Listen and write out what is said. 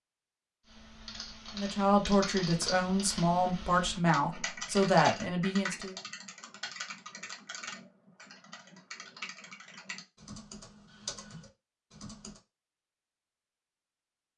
And the child tortured its own small, parched mouth, so that, in obedience to...